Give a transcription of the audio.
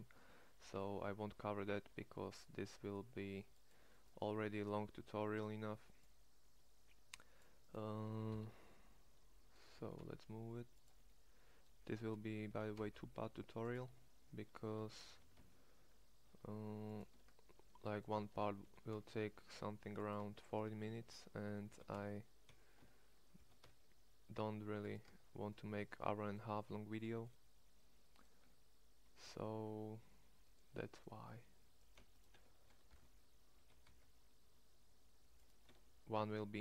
so I won't cover that because this will be already a long tutorial enough. So let's move it. This will be, by the way, 2-part tutorial, because like one part will take something around 40 minutes and I don't really want to make hour-and-a-half long video, so that's why. One will be